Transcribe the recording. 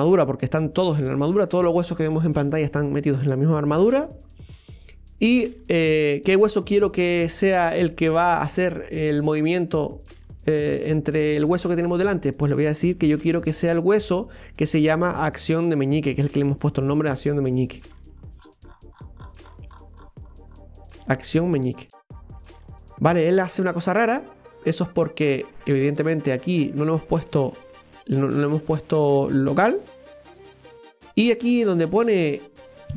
armadura porque están todos en la armadura. Todos los huesos que vemos en pantalla están metidos en la misma armadura. Y qué hueso quiero que sea el que va a hacer el movimiento entre el hueso que tenemos delante. Pues le voy a decir que yo quiero que sea el hueso que se llama acción de meñique, que es el que le hemos puesto el nombre de acción de meñique. Acción meñique. Vale, él hace una cosa rara. Eso es porque evidentemente aquí no le hemos puesto local. Y aquí donde pone